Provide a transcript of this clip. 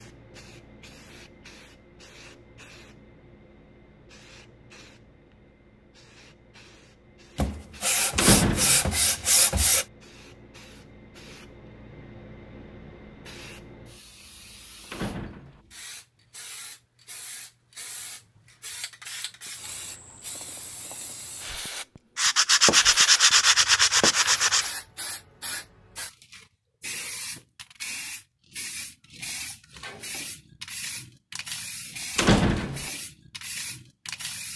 (no speech)